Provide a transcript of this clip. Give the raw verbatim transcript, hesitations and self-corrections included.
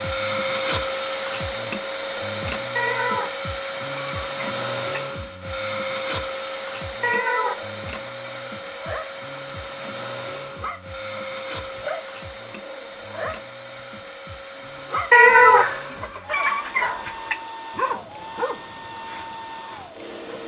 (no speech)